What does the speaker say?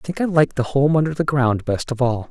I think I like the home under the ground best of all.